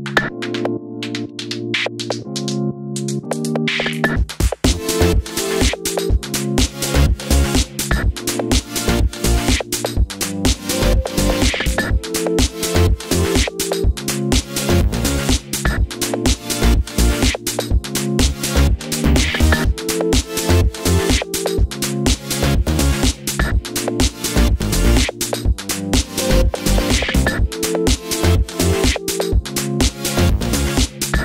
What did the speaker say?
(no speech)